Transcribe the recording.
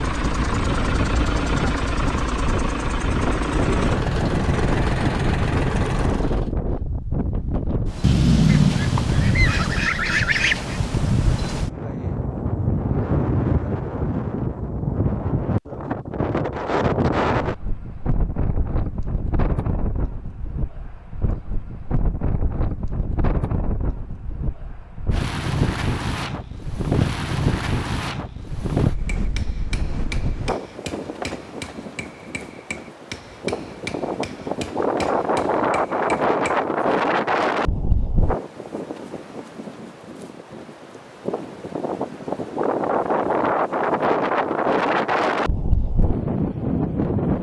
(no speech)